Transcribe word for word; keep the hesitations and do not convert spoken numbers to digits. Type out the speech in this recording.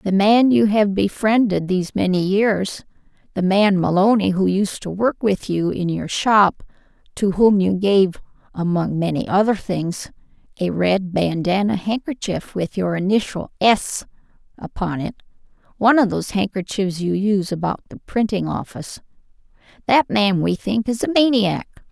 The man you have befriended these many years, the man Maloney who used to work with you in your shop, to whom you gave, among many other things, a red bandana handkerchief with your initial S upon it, one of those handkerchiefs you use about the printing office. That man, we think, is a maniac,